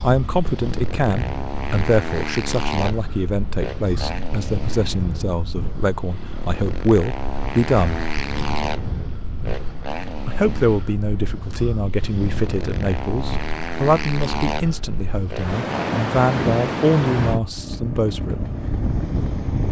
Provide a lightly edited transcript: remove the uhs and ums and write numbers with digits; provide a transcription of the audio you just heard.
I am confident it can, and therefore should such an unlucky event take place as their possessing themselves of Leghorn, I hope will, be done. I hope there will be no difficulty in our getting refitted at Naples. Aladdin must be instantly hove down, and Vanguard all new masts and bowsprit.